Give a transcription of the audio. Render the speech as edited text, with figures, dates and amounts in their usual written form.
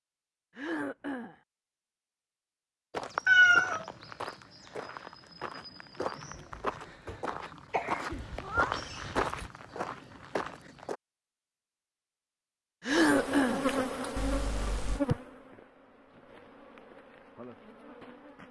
(no speech)